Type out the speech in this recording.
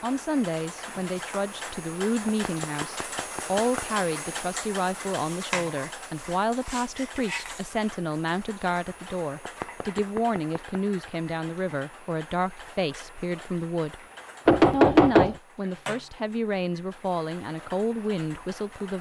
On Sundays, when they trudged to the rude meeting house, all carried the trusty rifle on the shoulder, and while the pastor preached, a sentinel mounted guard at the door to give warning if canoes came down the river or a dark face peered from the wood. Now at night, when the first heavy rains were falling and a cold wind whistled through the